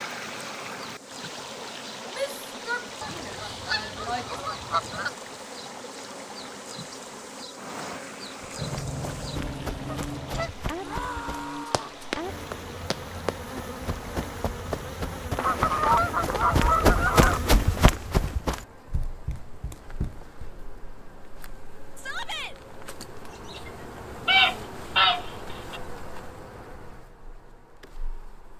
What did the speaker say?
(no speech)